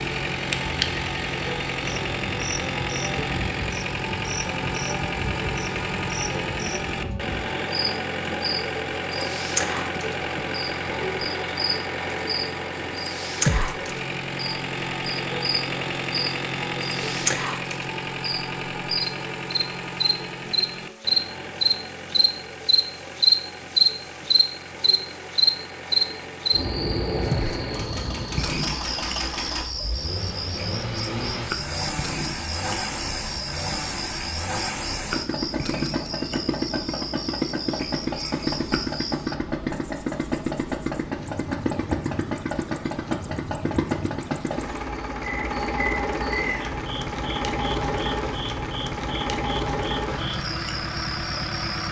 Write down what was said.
(no speech)